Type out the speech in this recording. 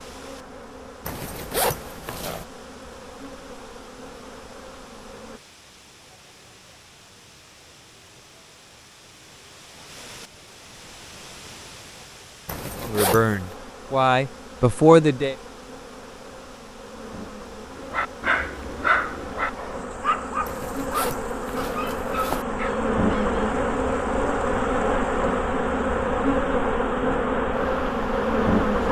We're burned. Why? Before the day.